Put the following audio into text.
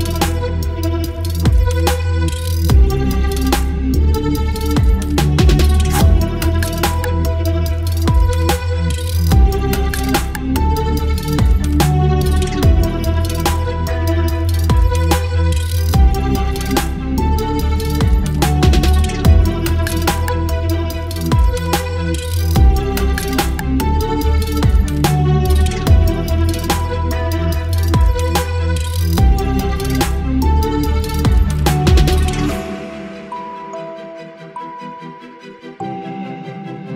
(no speech)